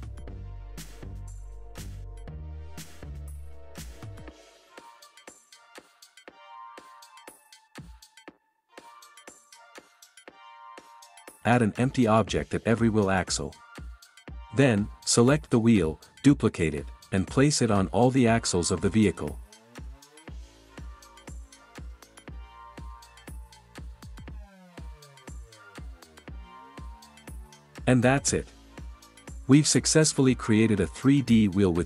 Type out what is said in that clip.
Add an empty object at every wheel axle. Then, select the wheel, duplicate it, and place it on all the axles of the vehicle. And that's it. We've successfully created a 3D wheel with